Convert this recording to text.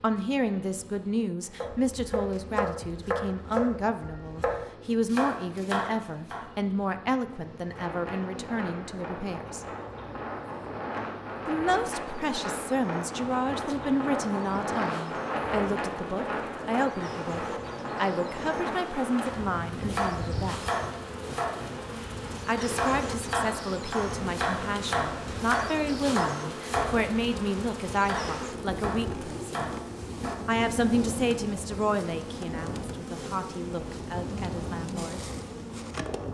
On hearing this good news, Mr. Toller's gratitude became ungovernable. He was more eager than ever, and more eloquent than ever in returning to the repairs. "The most precious sermons, Gerard, that have been written in our time." I looked at the book, I opened the book, I recovered my presence of mind and handed it back. I described his successful appeal to my compassion, not very willingly, for it made me look, as I thought, like a weak person. "I have something to say to Mr. Roylake," he announced, with a haughty look at his landlord.